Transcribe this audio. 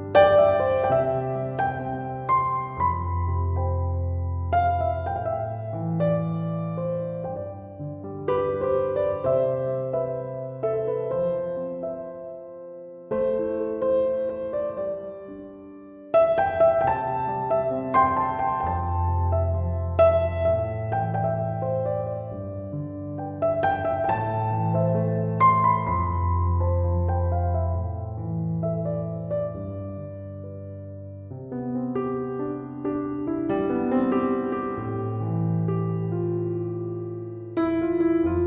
(no speech)